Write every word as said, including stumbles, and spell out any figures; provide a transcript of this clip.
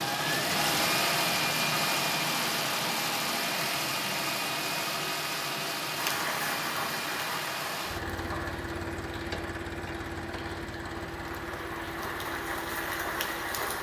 (no speech)